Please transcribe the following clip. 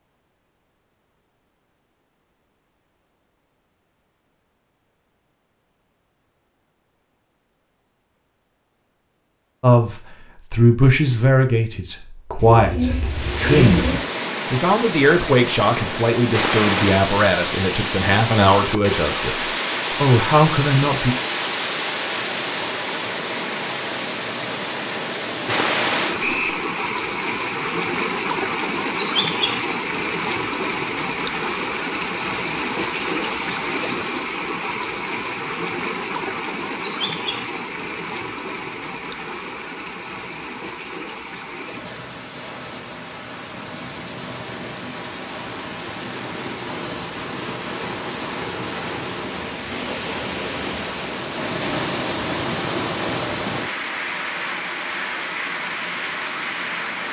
Of through bushes variegated, quiet, trim. We found that the earthquake shock had slightly disturbed the apparatus, and it took them half an hour to adjust it. Oh, how could I not be...